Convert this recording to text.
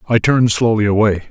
I turned slowly away.